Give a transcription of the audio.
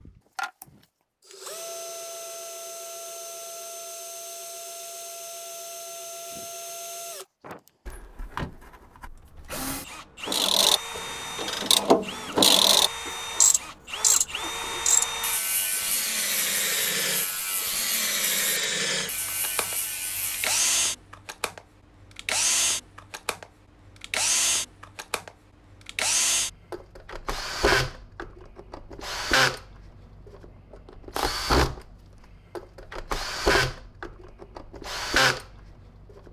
(no speech)